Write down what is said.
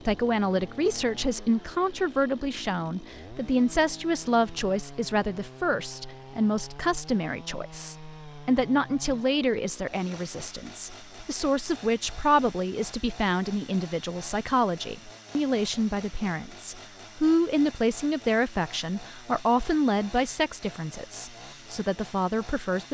Psychoanalytic research has incontrovertibly shown that the incestuous love choice is rather the first and most customary choice, and that not until later is there any resistance, the source of which probably is to be found in the individual's psychology. Emulation by the parents, who in the placing of their affection are often led by sex differences, so that the father prefers the